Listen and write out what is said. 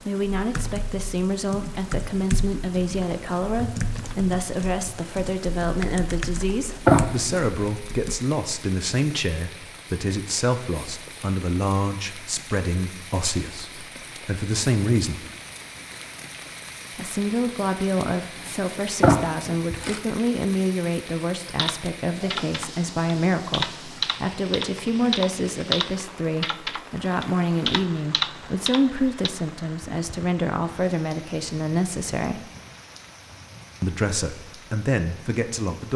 May we not expect the same result at the commencement of Asiatic cholera, and thus arrest the further development of the disease? The cerebral gets lost in the same chair that is itself lost under the large, spreading osseous, and for the same reason. A single globule of sulfur 6000 would frequently ameliorate the worst aspect of the case as by a miracle, after which a few more doses of Apis 3, a drop morning and evening, would so improve the symptoms as to render all further medication unnecessary. The dresser, and then forget to lock the door.